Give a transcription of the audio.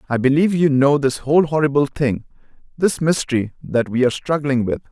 I believe you know this whole horrible thing, this mystery that we are struggling with.